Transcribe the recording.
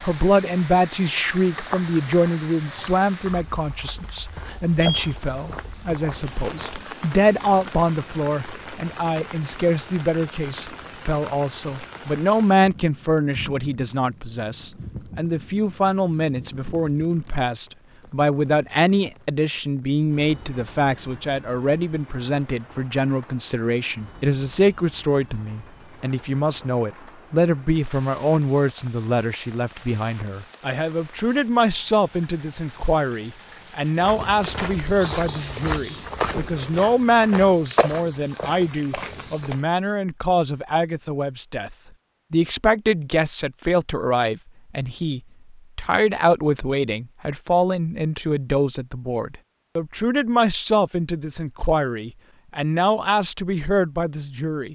Her blood and Batsy's shriek from the adjoining room swam through my consciousness, and then she fell, as I suppose, dead upon the floor, and I, in scarcely better case, fell also. But no man can furnish what he does not possess, and the few final minutes before noon passed by without any addition being made to the facts which had already been presented for general consideration. It is a sacred story to me, and if you must know it, let it be from her own words in the letter she left behind her. I have obtruded myself into this inquiry, and now ask to be heard by this jury, because no man knows more than I do of the manner and cause of Agatha Webb's death. The expected guests had failed to arrive, and he, tired out with waiting, had fallen into a doze at the board. I obtruded myself into this inquiry, and now ask to be heard by this jury,